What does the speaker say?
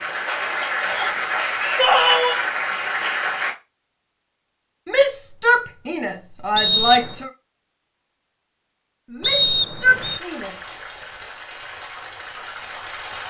No! Mr. Penis, I'd like to... Mr. Penis.